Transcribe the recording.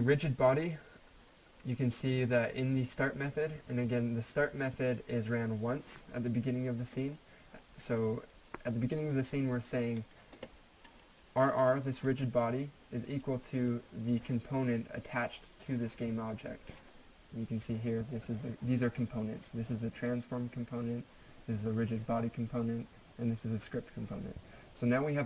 rigid body, you can see that in the start method, and again the start method is ran once at the beginning of the scene. So at the beginning of the scene we're saying RR, this rigid body, is equal to the component attached to this game object. You can see here these are components. This is the transform component, this is the rigid body component, and this is a script component. So now we have